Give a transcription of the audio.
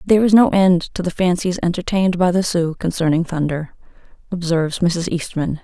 "There is no end to the fancies entertained by the Sioux concerning thunder," observes Mrs. Eastman